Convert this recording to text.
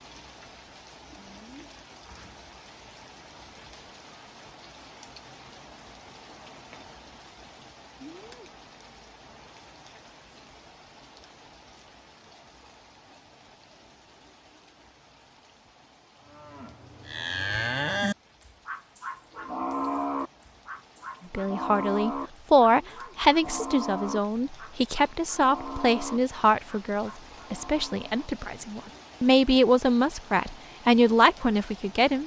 Billy heartily, for, having sisters of his own, he kept a soft place in his heart for girls, especially enterprising ones. Maybe it was a muskrat, and you'd like one if we could get him.